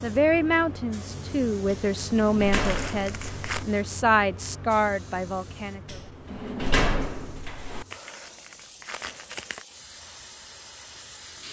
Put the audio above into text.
The very mountains, too, with their snow-mantled heads, and their sides scarred by volcanic eruptions.